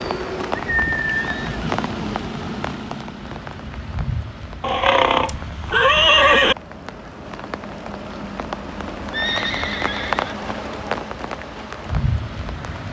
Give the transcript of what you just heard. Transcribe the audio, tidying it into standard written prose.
(no speech)